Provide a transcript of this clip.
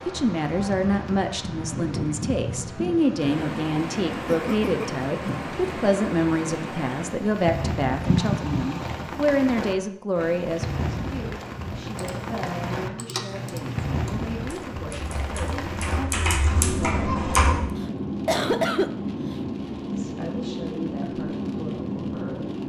Kitchen matters are not much to Miss Linton's taste, being a dame of the antique, brocaded type, with pleasant memories of the past that go back to Bath and Cheltenham, where in their days of glory as well as youth, she did I will show you that part of the world.